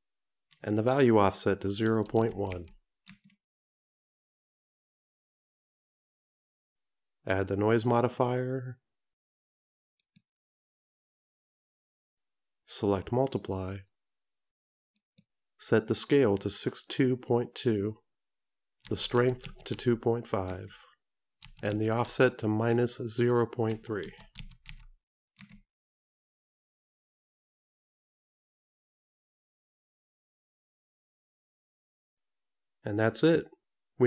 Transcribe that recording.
and the value offset to 0.1. Add the noise modifier, select multiply, set the scale to 62.2, the strength to 2.5, and the offset to minus 0.3. And that's it.